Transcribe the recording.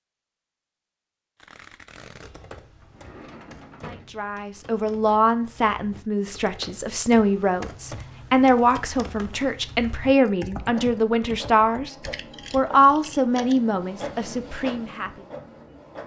Light drives over lawn, satin smooth stretches of snowy roads, and their walks home from church and prayer meeting under the winter stars were all so many moments of supreme happiness.